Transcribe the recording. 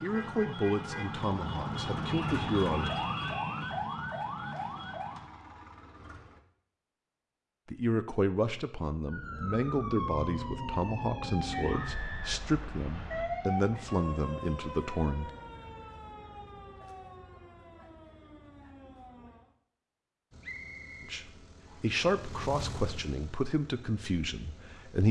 Iroquois bullets and tomahawks have killed the Huron. The Iroquois rushed upon them, mangled their bodies with tomahawks and swords, stripped them, and then flung them into the torrent. A sharp cross-questioning put him to confusion,